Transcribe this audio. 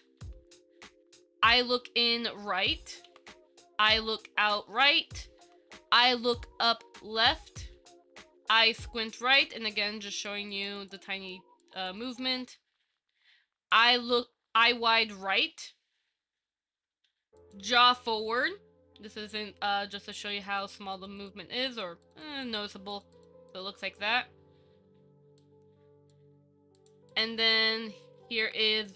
I look in right. I look out right. I look up left. I squint right. And again, just showing you the tiny movement. I look eye wide right. Jaw forward. This isn't just to show you how small the movement is or noticeable. So it looks like that. And then here is